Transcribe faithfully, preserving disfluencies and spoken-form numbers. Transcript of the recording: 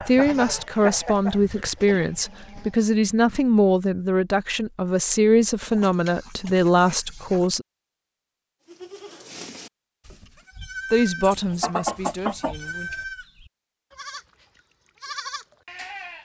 Theory must correspond with experience, because it is nothing more than the reduction of a series of phenomena to their last cause. These bottoms must be dirty in winter.